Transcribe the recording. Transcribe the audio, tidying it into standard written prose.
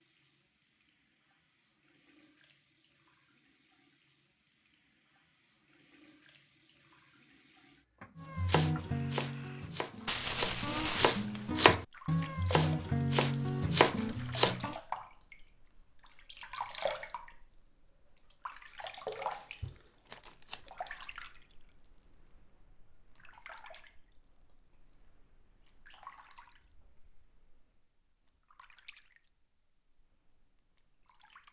(no speech)